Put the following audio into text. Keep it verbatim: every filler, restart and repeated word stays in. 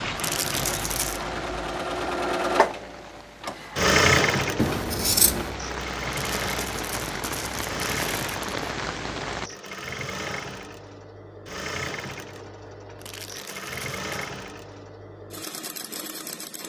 (no speech)